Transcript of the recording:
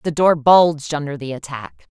The door bulged under the attack.